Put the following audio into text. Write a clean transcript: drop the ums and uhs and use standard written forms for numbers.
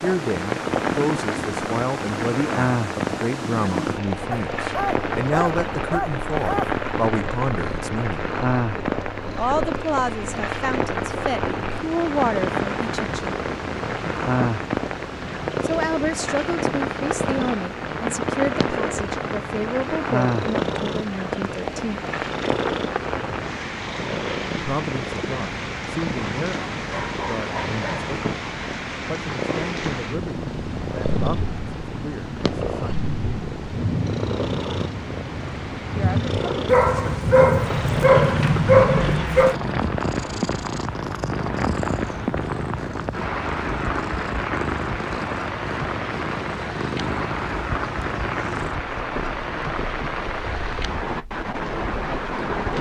Here then closes this wild and bloody act of the great drama of New France. And now let the curtain fall, while we ponder its meaning. All the plazas have fountains fed with cool water from Pichichi. So Albert struggled to increase the army and secured the passage of a favorable bill in October 1913. The providence of God seemed a miracle but inexplicable. But from the standpoint of liberty, that providence is clear as the sun.